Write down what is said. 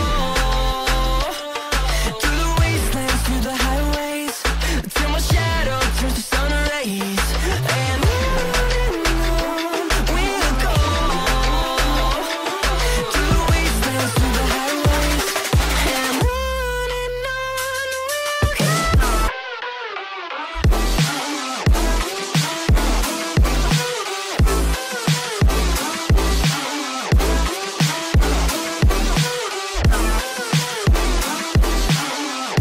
Through the wastelands, through the highways, till my shadow turns to sun rays. And on we'll go. Through the wastelands, through the highways, and on